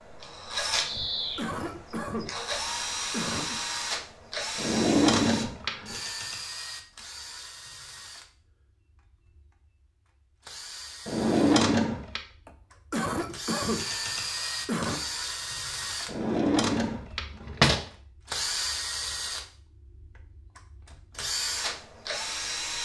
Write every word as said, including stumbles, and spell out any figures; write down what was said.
(no speech)